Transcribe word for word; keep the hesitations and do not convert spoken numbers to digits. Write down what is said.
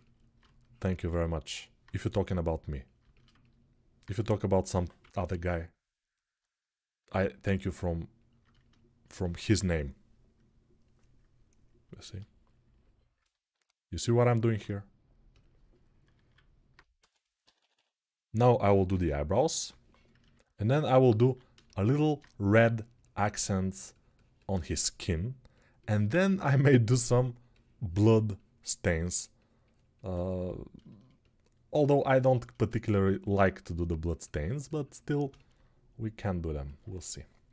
Thank you very much. If you're talking about me. If you talk about some other guy, I thank you from from his name. You see? You see what I'm doing here? Now I will do the eyebrows. And then I will do a little red accents on his skin. And then I may do some blood stains. Uh, although I don't particularly like to do the blood stains, but still we can do them. We'll see.